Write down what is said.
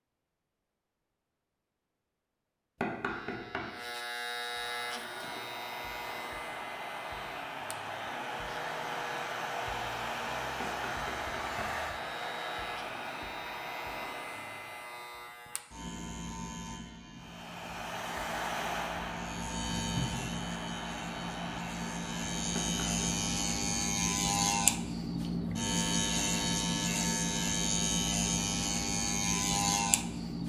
(no speech)